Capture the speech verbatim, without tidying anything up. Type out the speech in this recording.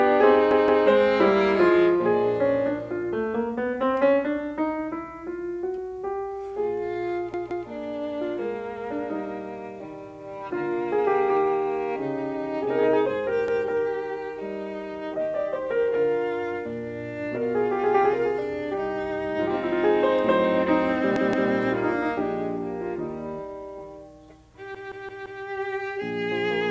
(no speech)